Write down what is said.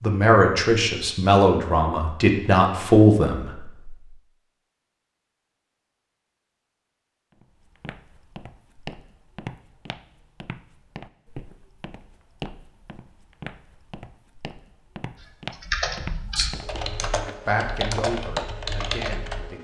The meretricious melodrama did not fool them. Back and over.